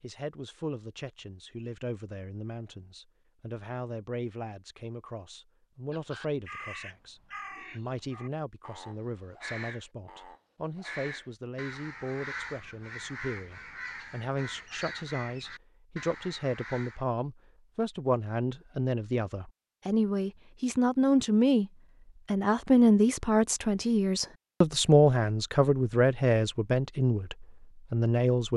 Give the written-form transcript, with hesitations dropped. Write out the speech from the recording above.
His head was full of the Chechens who lived over there in the mountains, and of how their brave lads came across and were not afraid of the Cossacks, and might even now be crossing the river at some other spot. On his face was the lazy, bored expression of a superior, and having shut his eyes, he dropped his head upon the palm, first of one hand and then of the other. Anyway, he's not known to me, and I've been in these parts 20 years. Of the small hands covered with red hairs were bent inward, and the nails were